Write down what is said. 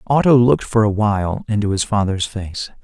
Otto looked for a while into his father's face.